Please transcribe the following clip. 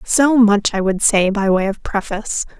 So much, I would say, by way of preface.